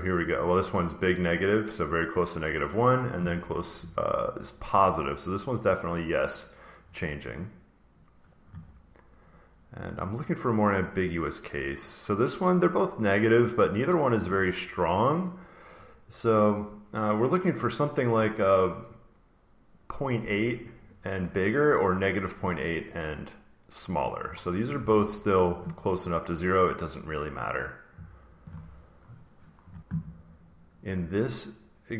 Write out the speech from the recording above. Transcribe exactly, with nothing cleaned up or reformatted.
Here we go. Well, this one's big negative, so very close to negative one, and then close uh, is positive. So this one's definitely yes, changing. And I'm looking for a more ambiguous case. So this one, they're both negative, but neither one is very strong. So uh, we're looking for something like a zero point eight and bigger, or negative zero point eight and smaller. So these are both still close enough to zero, it doesn't really matter. In this